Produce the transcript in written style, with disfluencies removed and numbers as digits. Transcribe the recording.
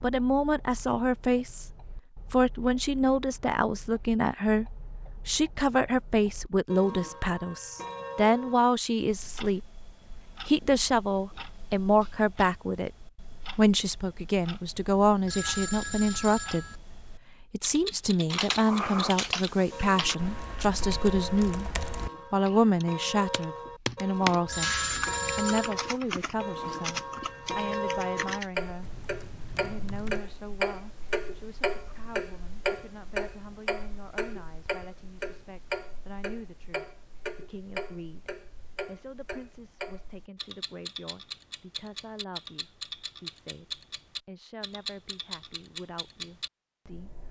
But the moment I saw her face, first when she noticed that I was looking at her, she covered her face with lotus petals. Then while she is asleep, hit the shovel and mark her back with it. When she spoke again, it was to go on as if she had not been interrupted. It seems to me that man comes out of a great passion, just as good as new, while a woman is shattered, in a moral sense, and never fully recovers herself. I ended by admiring her. I had known her so well. She was such a proud woman, who could not bear to humble you in your own eyes by letting you suspect that I knew the truth. The king agreed, and so the princess was taken to the graveyard. Because I love you, he said, and shall never be happy without you.